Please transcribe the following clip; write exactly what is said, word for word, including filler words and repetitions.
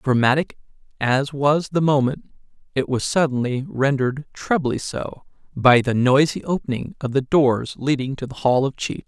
Dramatic as was the moment, it was suddenly rendered trebly so by the noisy opening of the doors leading to the Hall of Chiefs.